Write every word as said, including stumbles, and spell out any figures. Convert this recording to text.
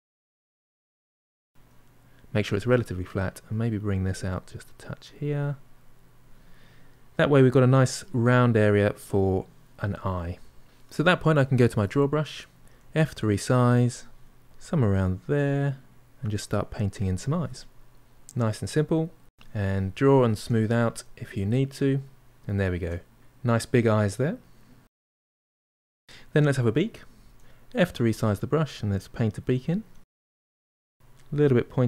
Make sure it's relatively flat, and maybe bring this out just a touch here. That way we've got a nice round area for an eye. So at that point I can go to my draw brush, F to resize, somewhere around there, and just start painting in some eyes. Nice and simple, and draw and smooth out if you need to, and there we go. Nice big eyes there. Then let's have a beak. F to resize the brush, and let's paint a beak in. A little bit pointy.